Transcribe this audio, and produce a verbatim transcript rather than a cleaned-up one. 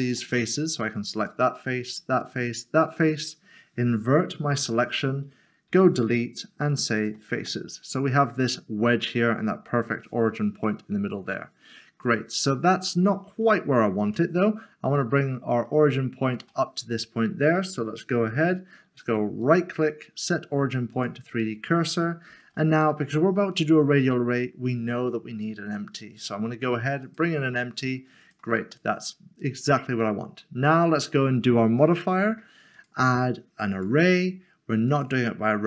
these faces, so I can select that face, that face, that face, invert my selection, go delete, and say faces. So we have this wedge here and that perfect origin point in the middle there. Great, so that's not quite where I want it though. I want to bring our origin point up to this point there, so let's go ahead, let's go right click, set origin point to three D cursor, and now because we're about to do a radial array, we know that we need an empty. So I'm going to go ahead, bring in an empty. Great, that's exactly what I want. Now let's go and do our modifier, add an array. We're not doing it by array.